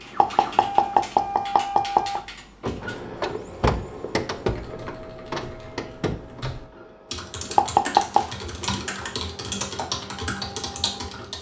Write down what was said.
(no speech)